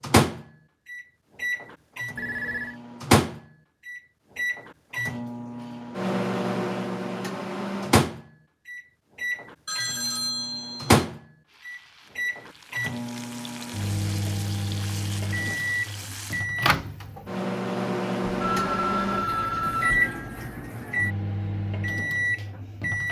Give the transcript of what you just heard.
(no speech)